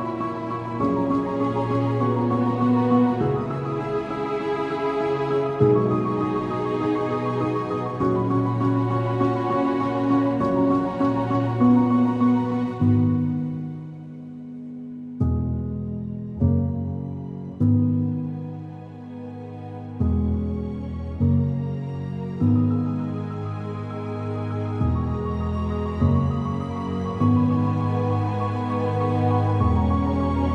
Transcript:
(no speech)